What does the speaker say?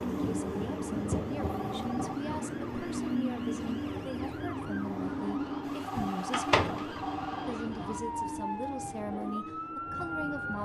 In case of the absence of ear patients, we ask the person we are visiting if they have heard from them lately, if the news is welcome. As in the visits of some little ceremony, a coloring of